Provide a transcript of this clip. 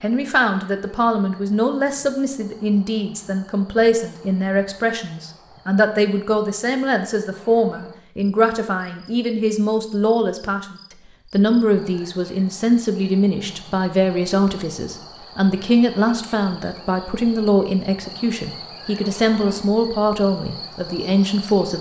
Henry found that the Parliament was no less submissive in deeds than complacent in their expressions, and that they would go the same lengths as the former in gratifying even his most lawless passions. The number of these was insensibly diminished by various artifices, and the king at last found that by putting the law in execution he could assemble a small part only of the ancient force of